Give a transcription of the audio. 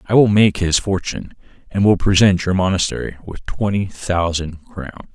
I will make his fortune, and will present your monastery with 20,000 crowns.